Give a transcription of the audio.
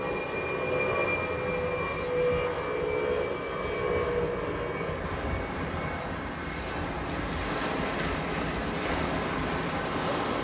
(no speech)